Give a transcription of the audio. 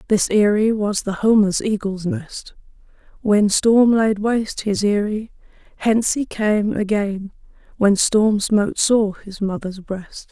This eyrie was the homeless eagle's nest. When storm laid waste his eyrie, hence he came again, when storm smote sore his mother's breast.